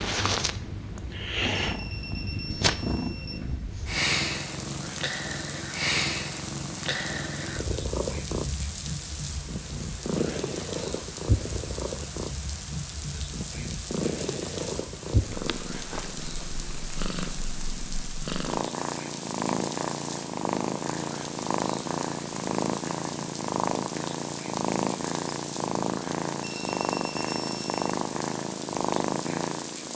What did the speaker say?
(no speech)